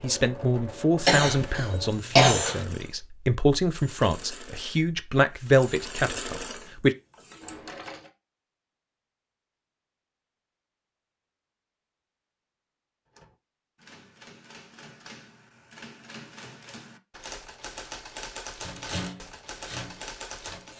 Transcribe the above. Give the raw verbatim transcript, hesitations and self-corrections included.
He spent more than four thousand pounds on the funeral ceremonies, importing from France a huge black velvet catafalque, which